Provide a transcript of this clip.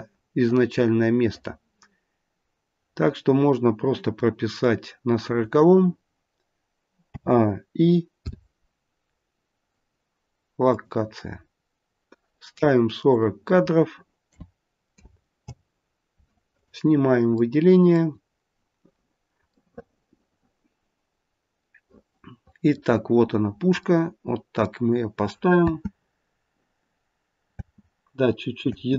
изначальное место. Так что можно просто прописать на 40-м и локация. Ставим 40 кадров. Снимаем выделение. Итак, вот она пушка. Вот так мы ее поставим. Да, чуть-чуть